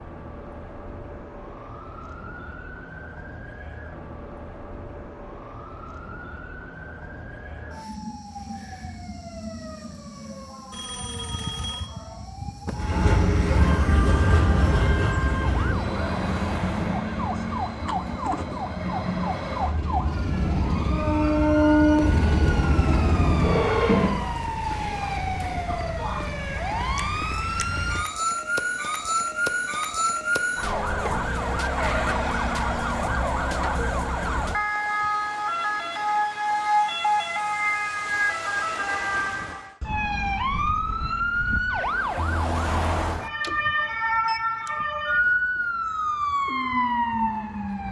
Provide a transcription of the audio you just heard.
(no speech)